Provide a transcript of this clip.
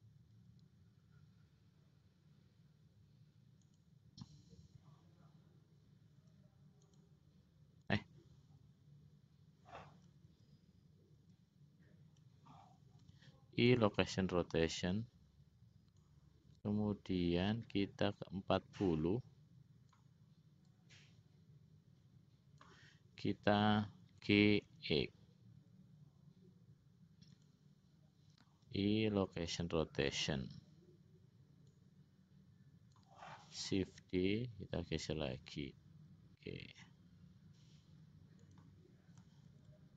Đây. I location rotation, kemudian kita ke 40, kita GE I location rotation, shift D, kita geser lagi. Oke.